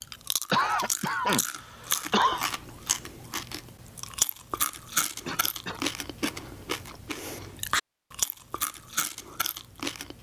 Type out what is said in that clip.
(no speech)